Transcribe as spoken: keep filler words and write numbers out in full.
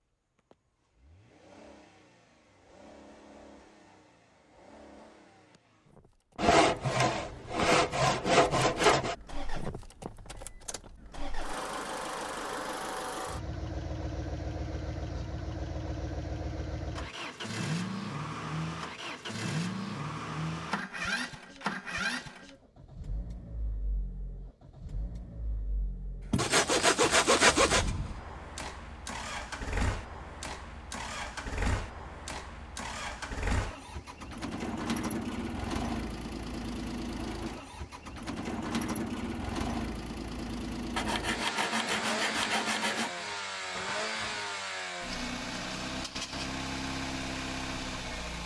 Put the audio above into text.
(no speech)